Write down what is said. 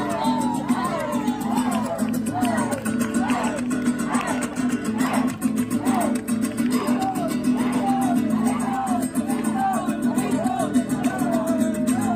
(no speech)